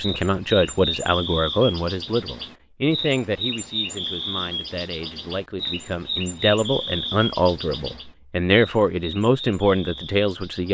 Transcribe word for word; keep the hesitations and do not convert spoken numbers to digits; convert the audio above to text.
cannot judge what is allegorical and what is literal. Anything that he receives into his mind at that age is likely to become indelible and unalterable, and therefore it is most important that the tales which the